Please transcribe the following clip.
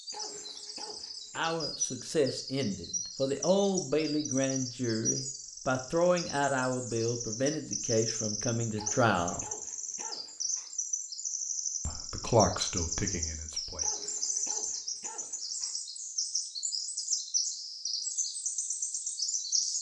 Our success ended, for the Old Bailey grand jury, by throwing out our bill, prevented the case from coming to trial. The clock's still ticking in its place.